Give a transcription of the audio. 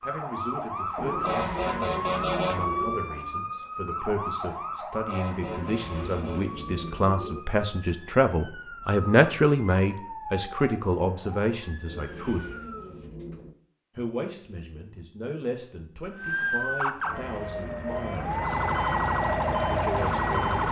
Having resorted to third-party among other reasons, for the purpose of studying the conditions under which this class of passengers travel, I have naturally made as critical observations as I could. Her waist measurement is no less than 25,000 miles.